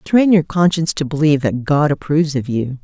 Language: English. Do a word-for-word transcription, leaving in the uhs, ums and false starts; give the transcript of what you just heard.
Train your conscience to believe that God approves of you.